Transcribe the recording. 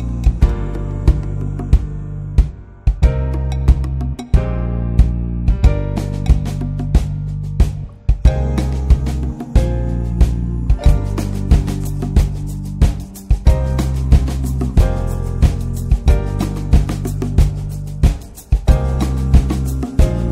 (no speech)